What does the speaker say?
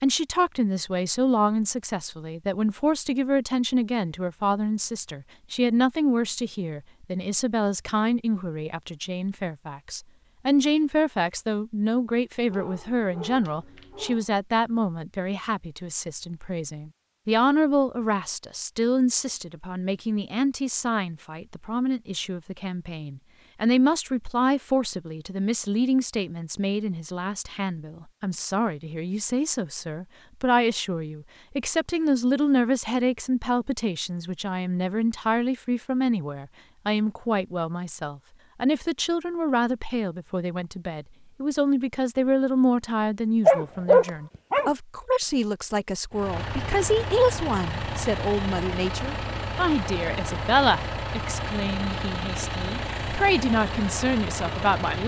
And she talked in this way so long and successfully that when forced to give her attention again to her father and sister, she had nothing worse to hear than Isabella's kind inquiry after Jane Fairfax. And Jane Fairfax, though no great favourite with her in general, she was at that moment very happy to assist in praising. The Honourable Erastus still insisted upon making the anti-sign fight the prominent issue of the campaign, and they must reply forcibly to the misleading statements made in his last handbill. "I'm sorry to hear you say so, sir, but I assure you, excepting those little nervous headaches and palpitations which I am never entirely free from anywhere, I am quite well myself, and if the children were rather pale before they went to bed, it was only because they were a little more tired than usual from their journey." "Of course he looks like a squirrel, because he is one," said Old Mother Nature. "My dear Isabella," exclaimed he hastily, "pray do not concern yourself about my